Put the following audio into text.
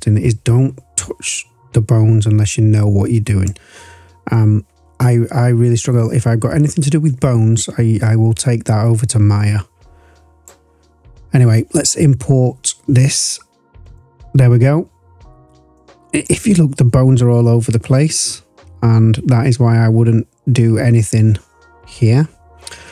thing is, don't touch the bones unless you know what you're doing. I really struggle. If I've got anything to do with bones, I will take that over to Maya. Anyway, let's import this. There we go. If you look, the bones are all over the place, and that is why I wouldn't do anything here.